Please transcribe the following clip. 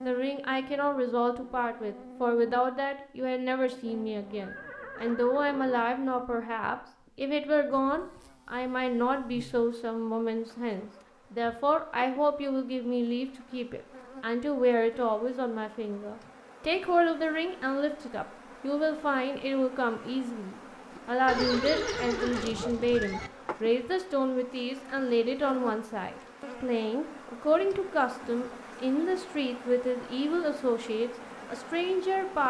The ring I cannot resolve to part with, for without that you had never seen me again. And though I am alive now perhaps, if it were gone, I might not be so some moments hence. Therefore, I hope you will give me leave to keep it, and to wear it always on my finger. Take hold of the ring and lift it up. You will find it will come easily. Aladdin did as the magician bade him, raised the stone with ease and laid it on one side. Playing, according to custom, in the street with his evil associates, a stranger passed